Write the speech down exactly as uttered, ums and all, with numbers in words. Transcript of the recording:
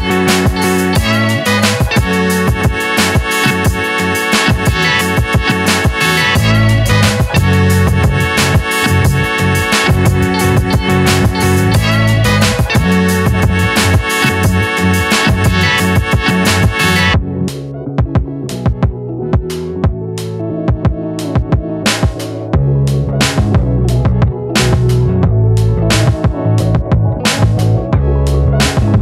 (no speech)